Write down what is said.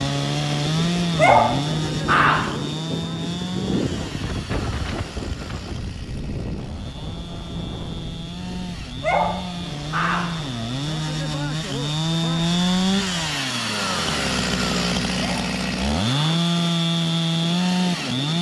(no speech)